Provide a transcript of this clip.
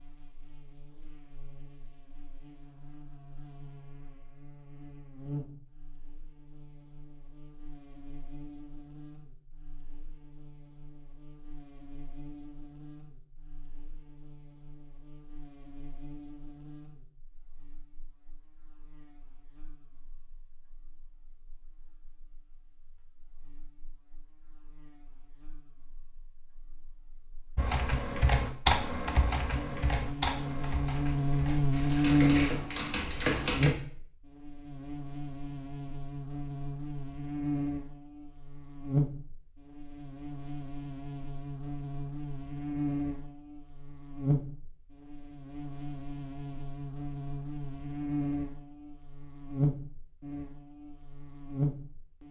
(no speech)